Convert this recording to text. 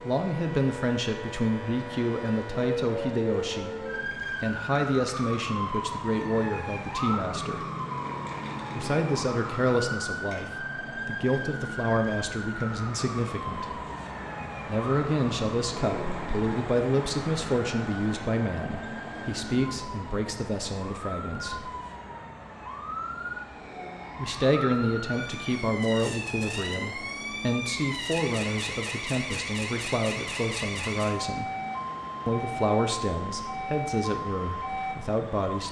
Long had been the friendship between Rikyū and the Taito Hideyoshi, and high the estimation in which the great warrior held the tea master. Beside this utter carelessness of life, the guilt of the flower master becomes insignificant. Never again shall this cup, polluted by the lips of misfortune, be used by man. He speaks and breaks the vessel into fragments. We stagger in the attempt to keep our moral equilibrium, and see forerunners of the tempest in every cloud that floats on the horizon. Only the flower stems, heads as it were, without bodies